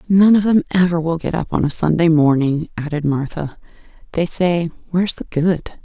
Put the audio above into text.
"None of them ever will get up on a Sunday morning," added Martha. "They say, 'Where's the good?'"